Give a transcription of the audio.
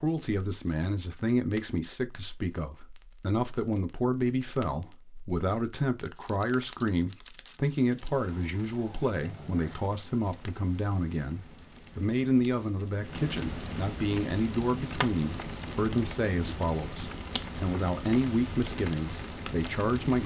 cruelty of this man is a thing it makes me sick to speak of, enough that when the poor baby fell, without attempt at cry or scream, thinking it part of his usual play when they tossed him up to come down again, the maid in the oven of the back kitchen, not being any door between, heard them say as follows, and without any weak misgivings, they charged my